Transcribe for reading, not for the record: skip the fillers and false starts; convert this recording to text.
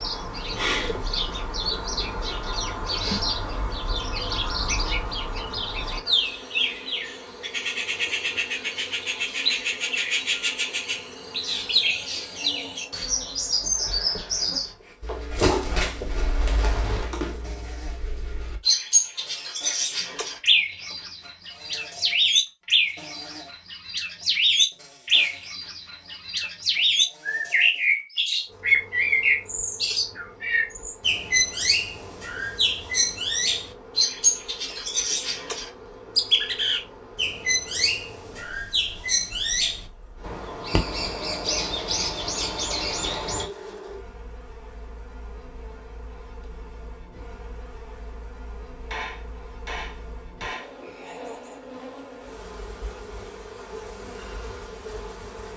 (no speech)